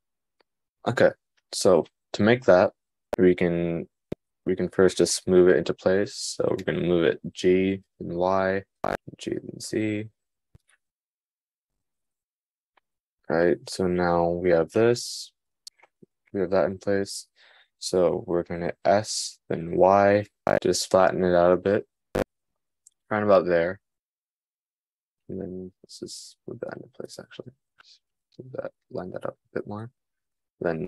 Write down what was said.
Okay, so to make that, we can first just move it into place. So we're going to move it G and Y, G and Z. All right, so now we have this. We have that in place. So we're going to S, then Y, just flatten it out a bit, around about there. And then let's just move that into place actually. Line that up a bit more. Then